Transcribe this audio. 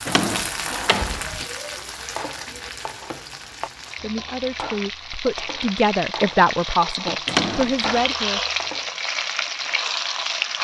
than the other two put together, if that were possible. For his red hair